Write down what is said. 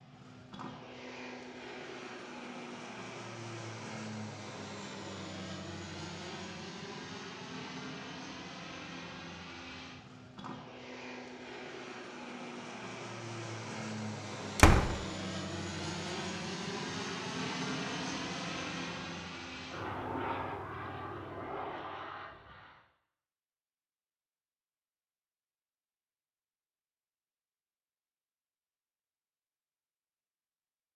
(no speech)